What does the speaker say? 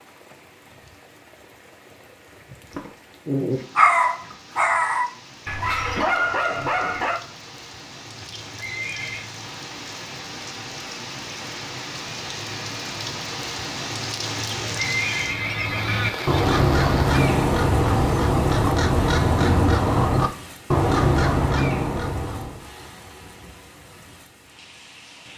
(no speech)